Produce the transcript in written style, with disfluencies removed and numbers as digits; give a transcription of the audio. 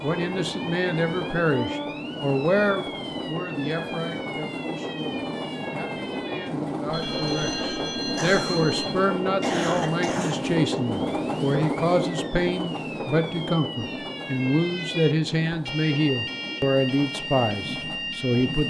What innocent man ever perished? Or where were the upright revolution? Happy the man whom God corrects. Therefore spurn not the Almighty's chastening, for he causes pain but to comfort, and wounds that his hands may heal, or indeed spies. So he puts